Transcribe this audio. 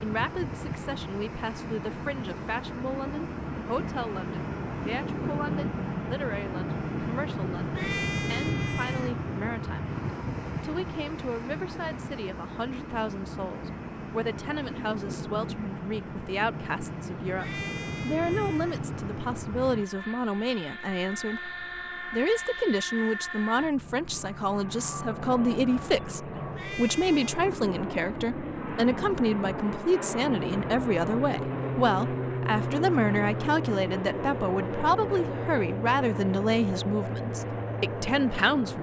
In rapid succession we passed through the fringe of fashionable London, hotel London, theatrical London, literary London, commercial London, and, finally, maritime London, till we came to a riverside city of 100,000 souls, where the tenement houses swelter and reek with the outcasts of Europe. "There are no limits to the possibilities of monomania," I answered. "There is the condition which the modern French psychologists have called the idée fixe, which may be trifling in character, and accompanied by complete sanity in every other way. Well, after the murder I calculated that Beppo would probably hurry rather than delay his movements. Take £10 from